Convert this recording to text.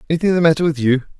Anything the matter with you?